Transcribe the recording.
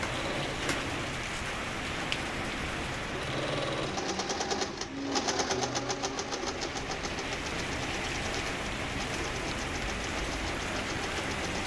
(no speech)